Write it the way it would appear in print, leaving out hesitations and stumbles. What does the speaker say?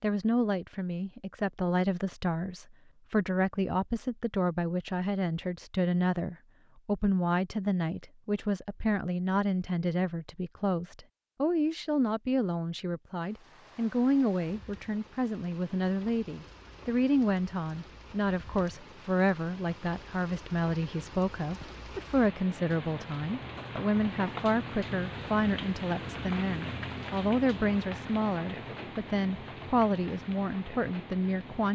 There was no light for me except the light of the stars, for directly opposite the door by which I had entered stood another, open wide to the night, which was apparently not intended ever to be closed. "Oh, you shall not be alone," she replied, and going away, returned presently with another lady. The reading went on, not of course forever like that harvest melody he spoke of, but for a considerable time. But women have far quicker, finer intellects than men, although their brains are smaller, but then quality is more important than mere quantity.